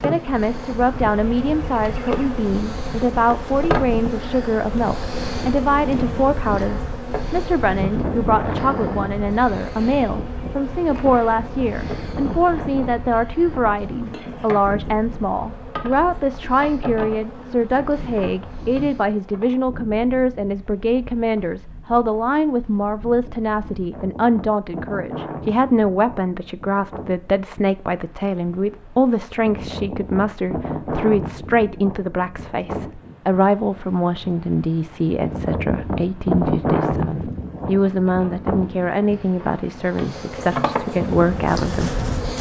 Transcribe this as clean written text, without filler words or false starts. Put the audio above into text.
Get a chemist to rub down a medium-sized croton bean with about 40 grains of sugar of milk, and divide into 4 powders. Mr. Brennand, who brought a chocolate one and another, a male, from Singapore last year, informs me that there are 2 varieties, a large and small. Throughout this trying period, Sir Douglas Haig, aided by his divisional commanders and his brigade commanders, held the line with marvelous tenacity and undaunted courage. She had no weapon, but she grasped the dead snake by the tail, and with all the strength she could muster threw it straight into the black's face. Arrival from Washington, D.C., etc., 1857. He was a man that didn't care anything about his servants except to get work out of them.